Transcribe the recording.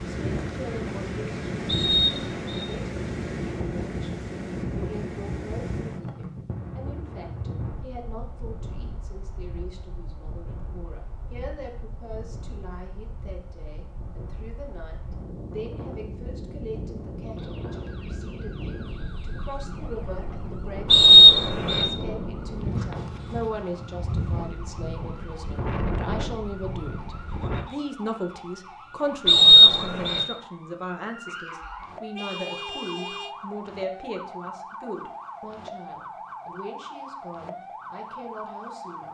Thought to eat since the arrest of his mother and Cora. Here they proposed to lie hid that day and through the night, then having first collected the cattle which had preceded them, to cross the river and the brave escape into Natal. No one is justified in slaying a prisoner, and I shall never do it. These novelties, contrary to the customs and instructions of our ancestors, we neither approve, nor do they appear to us good. My child, and when she is gone, I care not how soon